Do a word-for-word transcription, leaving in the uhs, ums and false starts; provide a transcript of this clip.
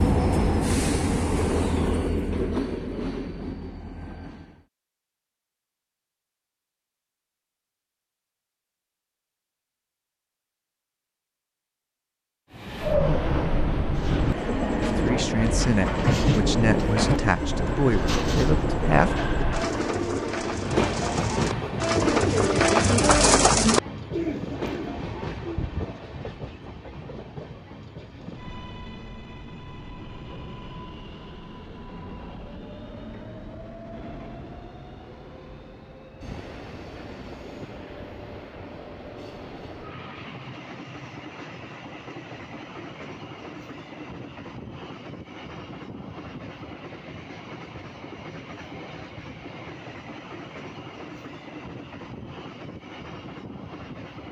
Three strands connect, which net was attached to the buoy rope. They looked half.